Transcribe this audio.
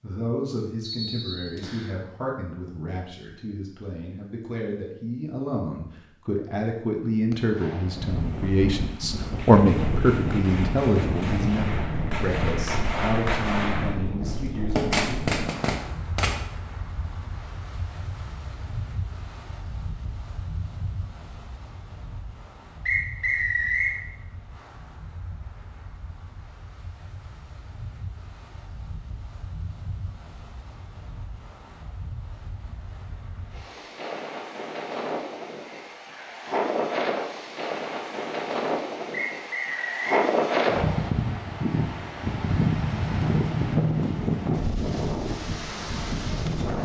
Those of his contemporaries who have hearkened with rapture to his playing have declared that he alone could adequately interpret his tone creations, or make perfectly intelligible his method, reckless, out of time playings figures beneath the sun.